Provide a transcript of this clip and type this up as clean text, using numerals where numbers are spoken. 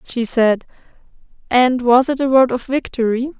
she said. "And was it a word of victory?"